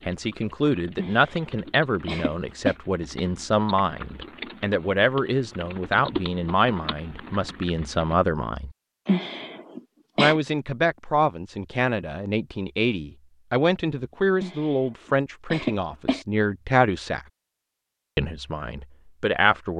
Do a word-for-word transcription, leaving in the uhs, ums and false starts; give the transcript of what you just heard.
Hence he concluded that nothing can ever be known except what is in some mind, and that whatever is known without being in my mind must be in some other mind. When I was in Quebec province in Canada in eighteen eighty, I went into the queerest little old French printing office near Tadoussac in his mind, but afterward